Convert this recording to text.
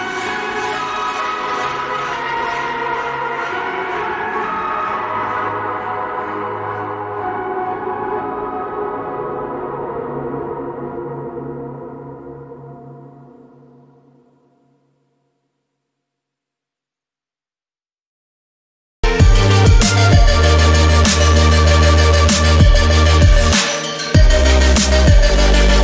(no speech)